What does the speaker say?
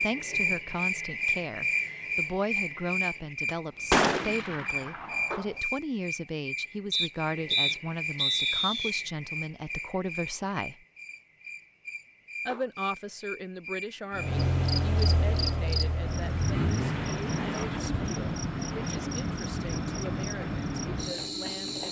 Thanks to her constant care, the boy had grown up and developed so favorably that at 20 years of age he was regarded as one of the most accomplished gentlemen at the court of Versailles. Of an officer in the British Army, he was educated at that famous New Haven school, which is interesting to Americans because land